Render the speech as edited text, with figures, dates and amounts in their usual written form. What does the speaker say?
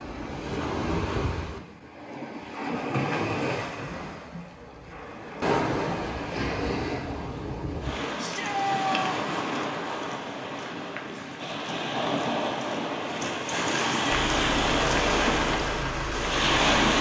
(no speech)